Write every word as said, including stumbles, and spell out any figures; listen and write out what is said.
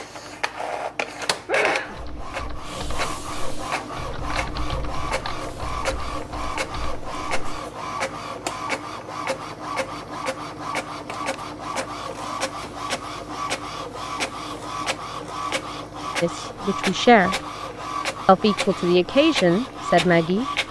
Which we share. Self equal to the occasion, said Maggie.